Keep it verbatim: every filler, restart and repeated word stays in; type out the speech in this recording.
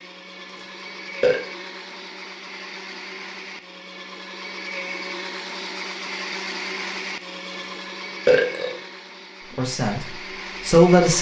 Or sent. So let us